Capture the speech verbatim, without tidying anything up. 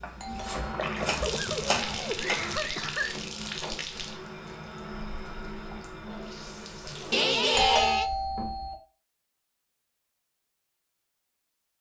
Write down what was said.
(no speech)